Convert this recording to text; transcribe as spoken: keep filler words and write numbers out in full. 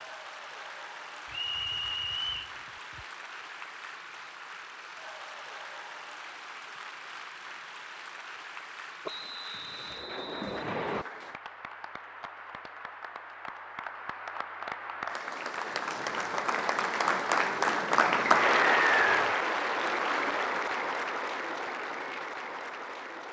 (no speech)